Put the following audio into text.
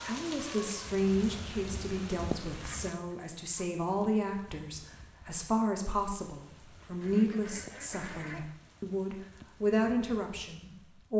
How was this strange case to be dealt with so as to save all the actors, as far as possible, from needless suffering? Would, without interruption,